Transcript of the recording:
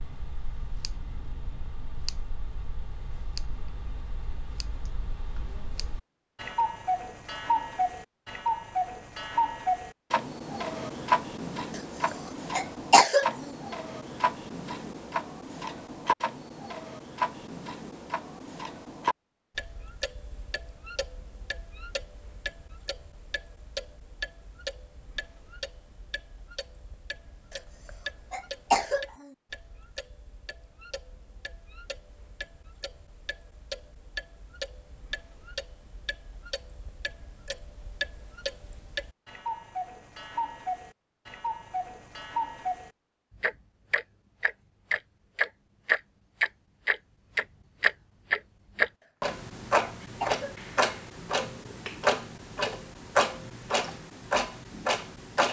(no speech)